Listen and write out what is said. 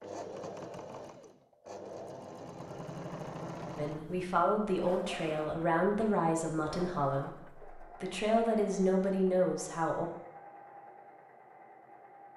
We followed the old trail around the rise of Mutton Hollow, the trail that is nobody knows how old.